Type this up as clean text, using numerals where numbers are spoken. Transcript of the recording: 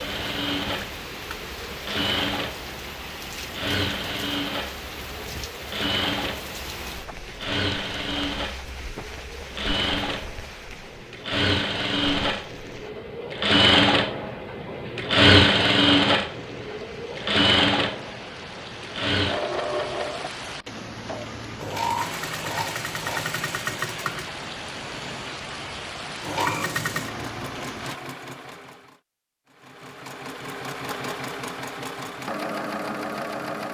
(no speech)